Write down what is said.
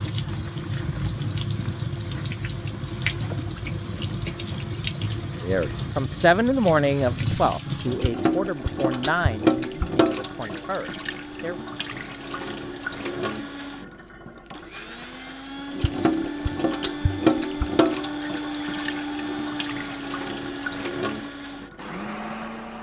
There. From 7 in the morning of the 12th to a quarter before 9 in the evening of the 23rd. There.